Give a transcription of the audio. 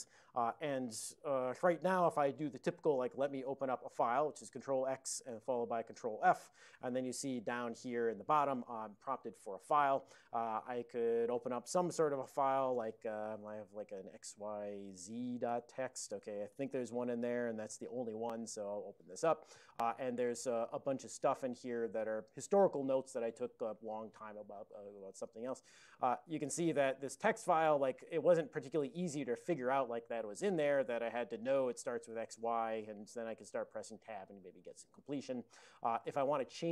Right now, if I do the typical, like, let me open up a file, which is Control-X and followed by Control-F, and then you see down here in the bottom, I'm prompted for a file. I could open up some sort of a file, like I have like an xyz.txt. Okay, I think there's one in there, and that's the only one, so I'll open this up. And there's a bunch of stuff in here that are historical notes that I took a long time about something else. You can see that this text file, like, it wasn't particularly easy to figure out, like, that it was in there, that I had to know it starts with XY, and then I can start pressing tab and maybe get some completion. If I want to change